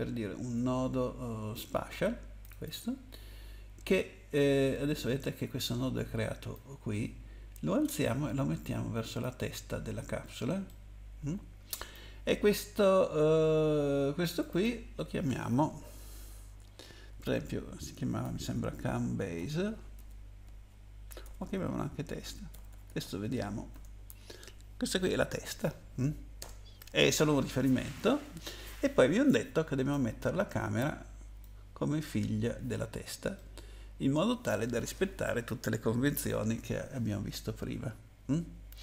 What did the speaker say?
per dire un nodo spatial, questo, che adesso vedete che questo nodo è creato qui, lo alziamo e lo mettiamo verso la testa della capsula, e questo qui lo chiamiamo, per esempio si chiamava, mi sembra, cam base, o chiamiamolo anche testa. Adesso vediamo, questa qui è la testa, è solo un riferimento, e poi vi ho detto che dobbiamo mettere la camera come figlia della testa, in modo tale da rispettare tutte le convenzioni che abbiamo visto prima.